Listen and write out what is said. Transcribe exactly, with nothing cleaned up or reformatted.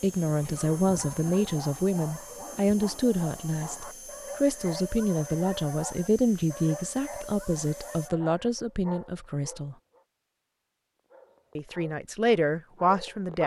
Ignorant as I was of the natures of women, I understood her at last. Cristel's opinion of the lodger was evidently the exact opposite of the lodger's opinion of Cristel. Three nights later, washed from the